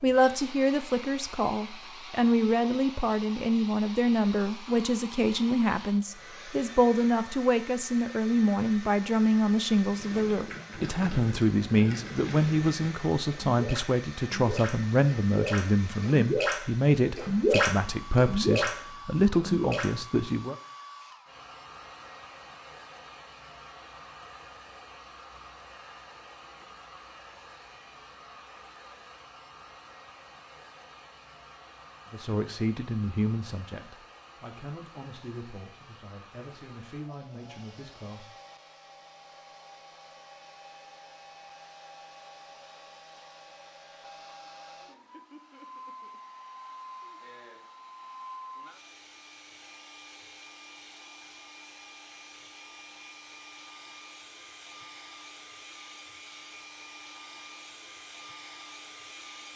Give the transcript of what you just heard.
We love to hear the flickers call, and we readily pardon anyone of their number, which as occasionally happens, is bold enough to wake us in the early morning by drumming on the shingles of the roof. It happened through these means that when he was in course of time persuaded to trot up and rend the murderer limb from limb, he made it, for dramatic purposes, a little too obvious that you were... or exceeded in the human subject. I cannot honestly report that I have ever seen a feline matron of this class